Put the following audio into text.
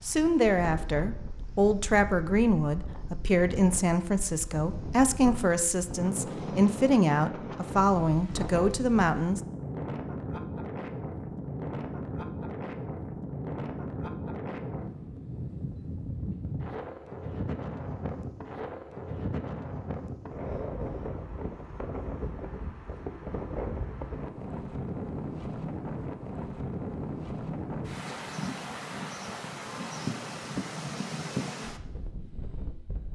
Soon thereafter, Old Trapper Greenwood appeared in San Francisco asking for assistance in fitting out a following to go to the mountains